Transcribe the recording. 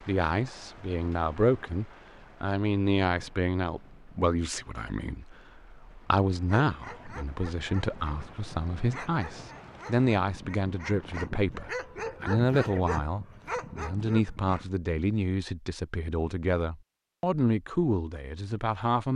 the ice being now broken, I mean the ice being now, well, you see what I mean. I was now in a position to ask for some of his ice. Then the ice began to drip through the paper, and in a little while, the underneath part of the Daily News had disappeared altogether. Ordinary cool day, it is about 1/2